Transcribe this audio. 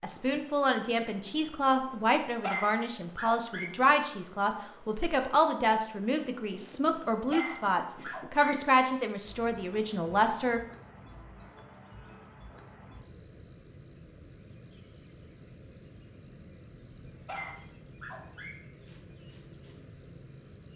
A spoonful on a dampened cheesecloth, wiped over the varnish and polished with a dry cheesecloth, will pick up all the dust, remove the grease, smoke or blued spots, cover scratches, and restore the original luster.